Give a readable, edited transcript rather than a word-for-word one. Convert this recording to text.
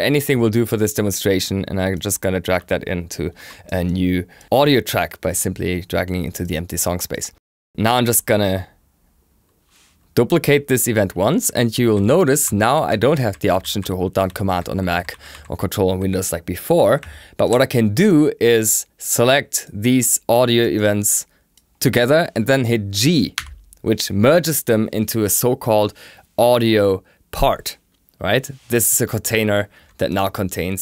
Anything will do for this demonstration, and I'm just going to drag that into a new audio track by simply dragging it into the empty song space. Now I'm just going to duplicate this event once, and you'll notice now I don't have the option to hold down Command on a Mac or Control on Windows like before, but what I can do is select these audio events together and then hit G, which merges them into a so-called audio part, right? This is a container that now contains